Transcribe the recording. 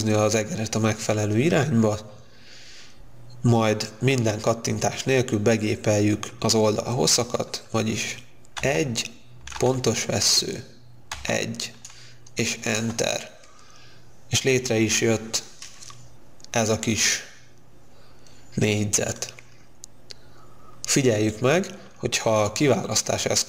az egeret a megfelelő irányba, majd minden kattintás nélkül begépeljük az oldal hosszakat, vagyis 1, pontos vessző, 1, és Enter. És létre is jött ez a kis négyzet. Figyeljük meg, hogyha a kiválasztás